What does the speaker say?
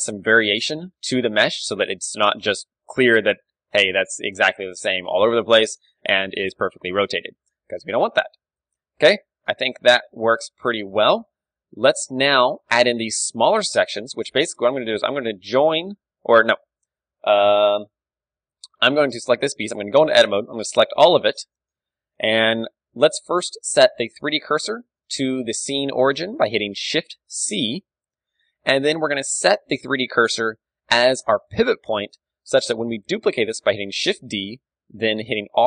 some variation to the mesh so that it's not just clear that, hey, that's exactly the same all over the place and is perfectly rotated, because we don't want that. Okay, I think that works pretty well. Let's now add in these smaller sections, which basically what I'm going to do is I'm going to join, or no, I'm going to select this piece. I'm going to go into edit mode. I'm going to select all of it. And let's first set the 3D cursor to the scene origin by hitting Shift-C. And then we're going to set the 3D cursor as our pivot point such that when we duplicate this by hitting Shift-D, then hitting